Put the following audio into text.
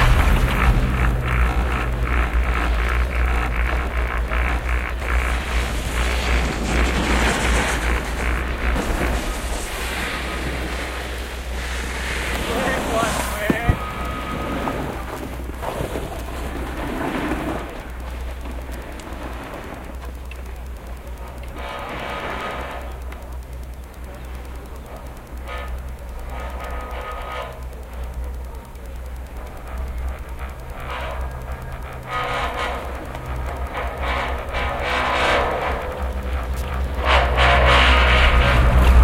(no speech)